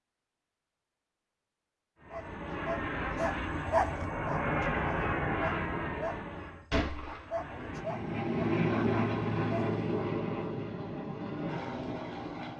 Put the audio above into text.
(no speech)